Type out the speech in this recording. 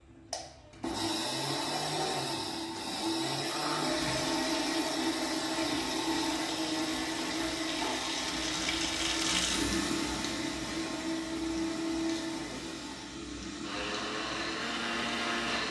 (no speech)